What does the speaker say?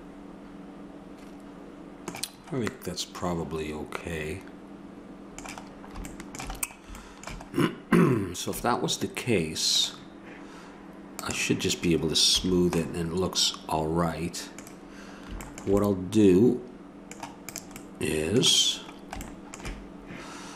I think that's probably okay. So if that was the case, I should just be able to smooth it and it looks all right. What I'll do is